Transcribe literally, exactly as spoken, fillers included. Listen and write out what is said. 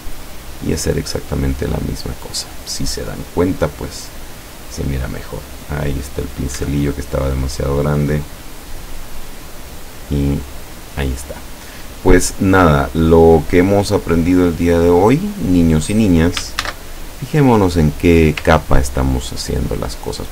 y hacer exactamente la misma cosa. Si se dan cuenta, pues se mira mejor. Ahí está el pincelillo que estaba demasiado grande y ahí está. Pues nada, lo que hemos aprendido el día de hoy, niños y niñas, fijémonos en qué capa estamos haciendo las cosas.